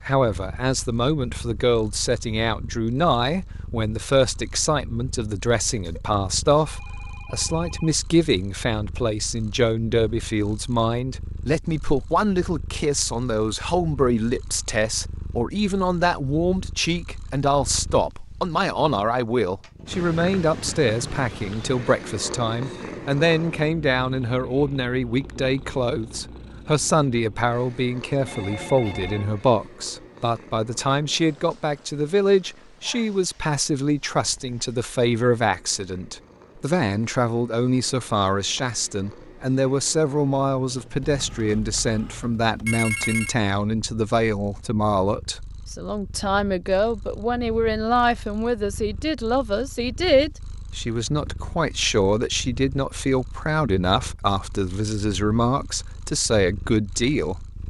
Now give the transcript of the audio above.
However, as the moment for the girl's setting out drew nigh, when the first excitement of the dressing had passed off, a slight misgiving found place in Joan Durbeyfield's mind. "Let me put one little kiss on those Holmbury lips, Tess, or even on that warmed cheek, and I'll stop. On my honour, I will." She remained upstairs packing till breakfast time, and then came down in her ordinary weekday clothes, her Sunday apparel being carefully folded in her box. But by the time she had got back to the village, she was passively trusting to the favour of accident. The van travelled only so far as Shaston, and there were several miles of pedestrian descent from that mountain town into the Vale to Marlott. "It's a long time ago, but when he were in life and with us, he did love us, he did." She was not quite sure that she did not feel proud enough, after the visitor's remarks, to say a good deal.